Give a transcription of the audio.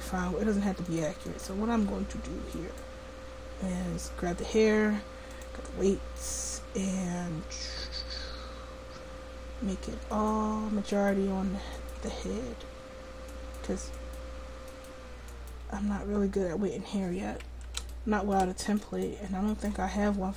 file. It doesn't have to be accurate. So what I'm going to do here is grab the hair, grab the weights, and make it all majority on the head, because I'm not really good at weighting hair yet. Not without a template, and I don't think I have one